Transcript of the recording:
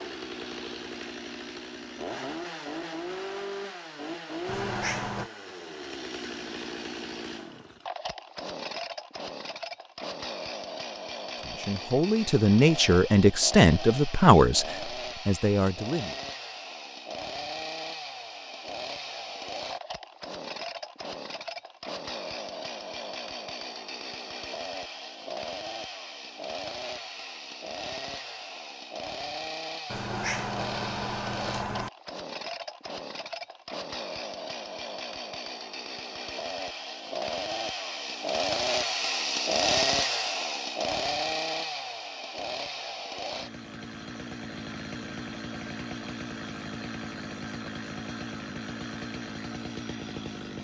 Wholly to the nature and extent of the powers as they are delineated.